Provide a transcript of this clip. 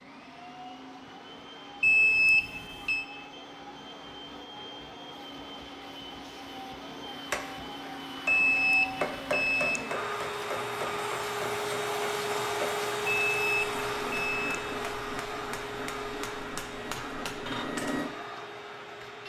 (no speech)